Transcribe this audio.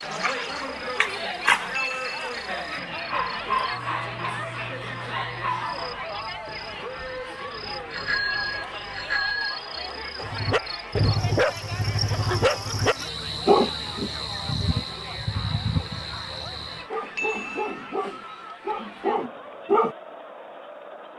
(no speech)